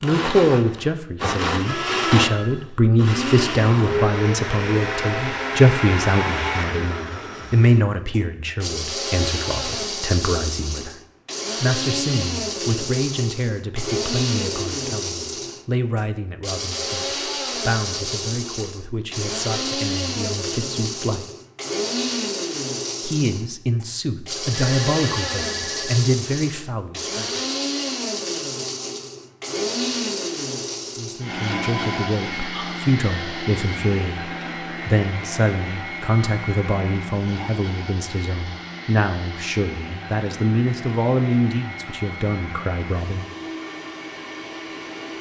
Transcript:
"No quarrel with Geoffrey, Selwyn," he shouted, bringing his fist down with violence upon the oak table. "Geoffrey is outlawed, Mother mine. It may not appear in Sherwood," answered Robert, temporizing with her. Master Simeon, with rage and terror depicted plainly upon his countenance, lay writhing at Robin's feet, bound with the very cord with which he had sought to end young Fitzooth's life. "He is, in sooth, a diabolical villain, and did very foully strike me. When he jerked at the rope, futile, if infuriated. Then, suddenly, contact with a body falling heavily against his own. Now, surely, that is the meanest of all the mean deeds which you have done," cried Robin.